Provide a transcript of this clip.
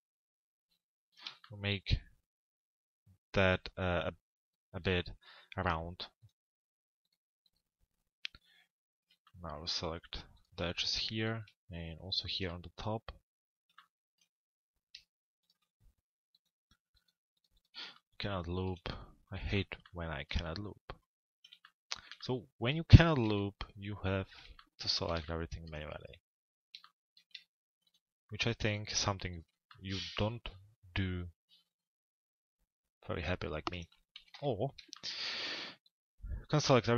make that a bit around. Now select the edges here and also here on the top. Cannot loop. I hate when I cannot loop. So when you cannot loop, you have to select everything manually, which I think is something you don't do very happy like me. Or you can select everything